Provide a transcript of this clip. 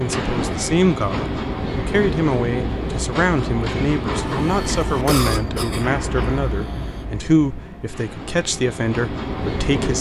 and supposed the same God, who carried him away to surround him with neighbors who will not suffer one man to be the master of another, and who, if they could catch the offender, would take his